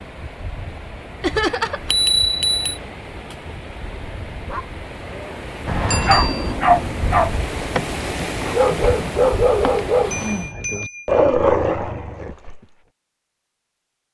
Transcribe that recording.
(no speech)